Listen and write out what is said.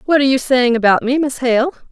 What are you saying about me, Miss Hale?